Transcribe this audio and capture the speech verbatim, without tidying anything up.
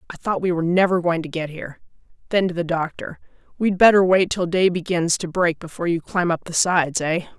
I thought we were never going to get here. Then to the doctor. We'd better wait till day begins to break before you climb up the sides, eh?